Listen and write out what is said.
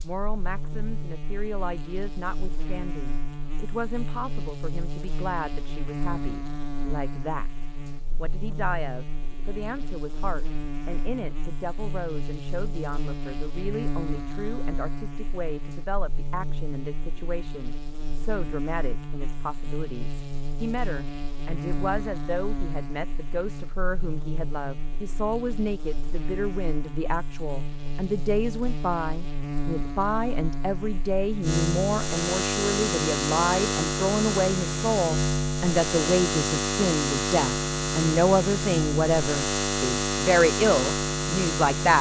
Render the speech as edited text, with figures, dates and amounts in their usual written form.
Moral maxims and ethereal ideas notwithstanding, it was impossible for him to be glad that she was happy. Like that. What did he die of? For the answer was harsh, and in it the devil rose and showed the onlooker the really only true and artistic way to develop the action in this situation, so dramatic in its possibilities. He met her, and it was as though he had met the ghost of her whom he had loved. His soul was naked to the bitter wind of the actual, and the days went by, and every day he knew more and more surely that he had lied and thrown away his soul, and that the wages of sin was death, and no other thing whatever. Very ill, news like that.